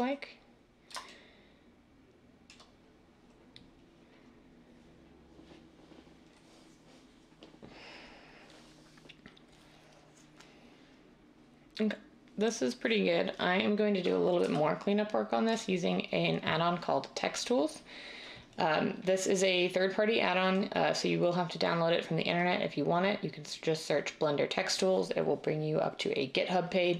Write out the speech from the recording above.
like. Okay, this is pretty good. I am going to do a little bit more cleanup work on this using an add-on called TextTools. This is a third-party add-on, so you will have to download it from the internet if you want it. You can just search Blender TextTools. It will bring you up to a GitHub page